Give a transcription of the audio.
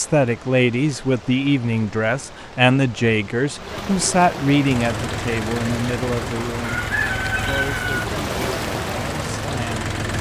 aesthetic ladies with the evening dress and the Jagers, who sat reading at the table in the middle of the room.